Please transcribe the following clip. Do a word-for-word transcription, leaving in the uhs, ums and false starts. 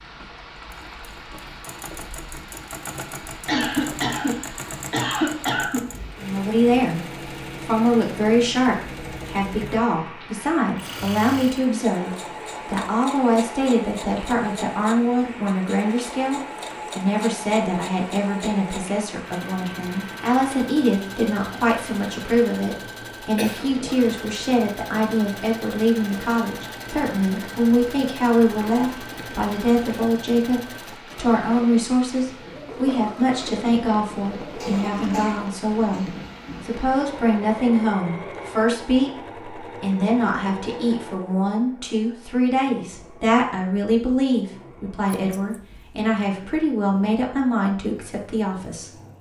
Nobody there. Farmer looked very sharp. Had big dog. Besides, allow me to observe that although I stated that the apartments at Arnwood were on a grander scale, I never said that I had ever been a possessor of one of them. Alice and Edith did not quite so much approve of it, and a few tears were shed at the idea of Edward leaving the cottage. Certainly, when we think how we were left, by the death of old Jacob, to our own resources, we have much to thank God for in having got on so well. Suppose bring nothing home, first beat, and then not have to eat for one, two, three days. That I really believe, replied Edward, and I have pretty well made up my mind to accept the office.